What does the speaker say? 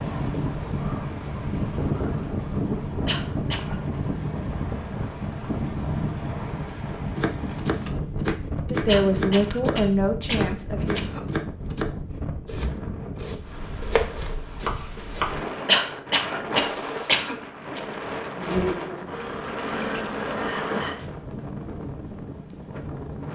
There was little or no chance of his